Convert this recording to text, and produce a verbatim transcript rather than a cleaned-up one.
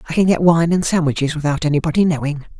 I can get wine and sandwiches without anybody knowing.